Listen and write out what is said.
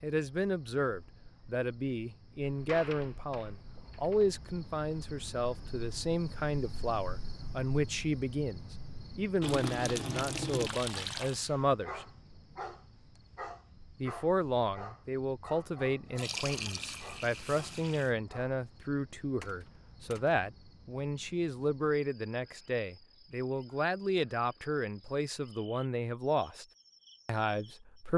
It has been observed that a bee, in gathering pollen, always confines herself to the same kind of flower on which she begins, even when that is not so abundant as some others. Before long, they will cultivate an acquaintance by thrusting their antennae through to her, so that, when she is liberated the next day, they will gladly adopt her in place of the one they have lost. Hives